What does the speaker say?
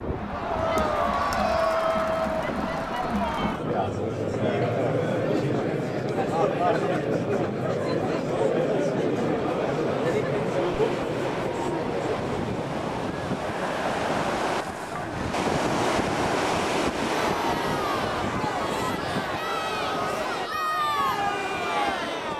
(no speech)